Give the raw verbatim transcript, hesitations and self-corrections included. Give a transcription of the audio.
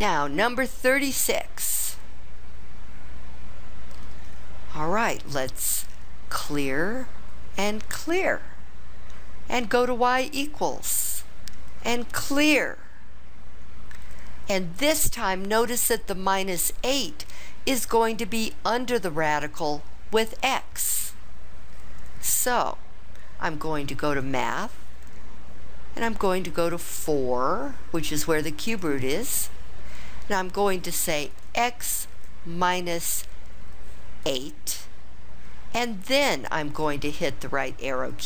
Now, number thirty-six. All right, let's clear and clear. And go to y equals. And clear. And this time, notice that the minus eight is going to be under the radical with x. So, I'm going to go to math, and I'm going to go to four, which is where the cube root is, and I'm going to say x minus eight, and then I'm going to hit the right arrow key.